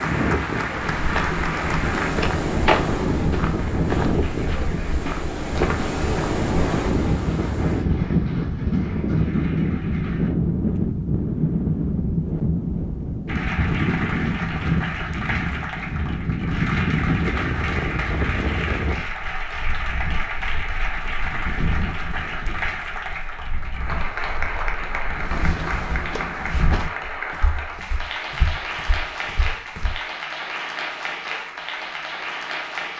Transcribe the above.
(no speech)